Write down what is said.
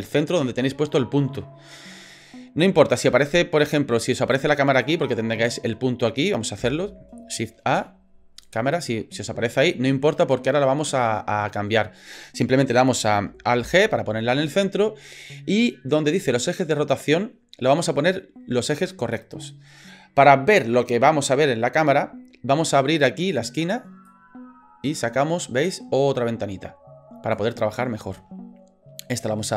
el centro donde tenéis puesto el punto. No importa, si aparece, por ejemplo, si os aparece la cámara aquí, porque tendréis el punto aquí, vamos a hacerlo. Shift A, cámara, si os aparece ahí, no importa porque ahora la vamos a cambiar. Simplemente le damos a Alt G para ponerla en el centro y donde dice los ejes de rotación, le vamos a poner los ejes correctos. Para ver lo que vamos a ver en la cámara, vamos a abrir aquí la esquina y sacamos, ¿veis? Otra ventanita para poder trabajar mejor. Esta la vamos